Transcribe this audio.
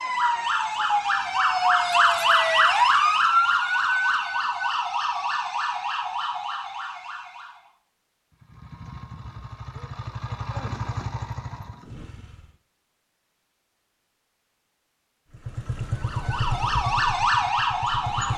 (no speech)